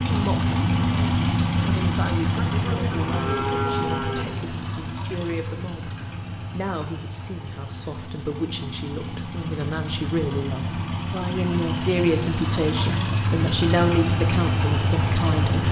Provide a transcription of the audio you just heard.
mob-policing, having valued valuable information and protected her from the fury of the mob. Now he could see how soft and bewitching she looked when with a man she really loved. By any more serious imputation than that she now needs the counsel of some kind and